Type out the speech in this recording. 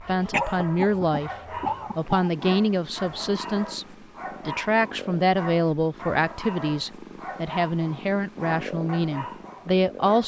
bent upon mere life, upon the gaining of subsistence, detracts from that available for activities that have an inherent rational meaning. They all